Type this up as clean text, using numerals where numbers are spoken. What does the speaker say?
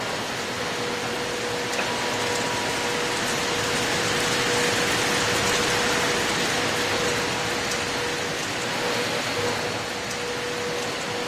(no speech)